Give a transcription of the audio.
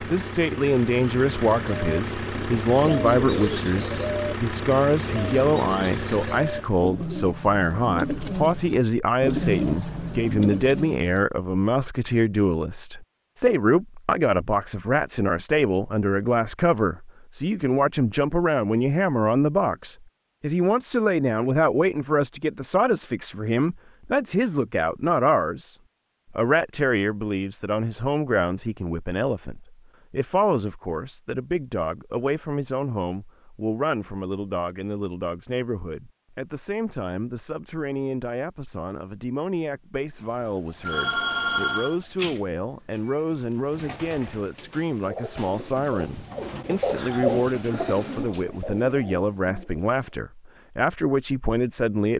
This stately and dangerous walk of his long vibrant whiskers, his scars, his yellow eye, so ice cold, so fire hot, haughty as the eye of Satan, gave him the deadly air of a musketeer duelist. "Say, Rube, I got a box of rats in our stable under a glass cover, so you can watch 'em jump around when you hammer on the box. If he wants to lay down without waiting for us to get the sawdust fixed for him, that's his lookout, not ours." A rat terrier believes that on his home grounds he can whip an elephant. It follows, of course, that a big dog, away from his own home, will run from a little dog in the little dog's neighborhood. At the same time, the subterranean diapason of a demoniac bass viol was heard. It rose to a wail, and rose again till it screamed like a small siren. Instantly rewarded himself for the wit with another yell of rasping laughter, after which he pointed suddenly at